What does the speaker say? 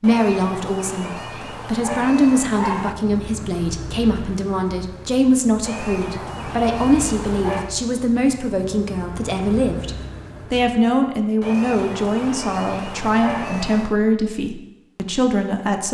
Mary laughed also, but as Brandon was handing Buckingham his blade, came up and demanded, Jane was not a prude, but I honestly believe she was the most provoking girl that ever lived. They have known and they will know joy and sorrow, triumph and temporary defeat. The children at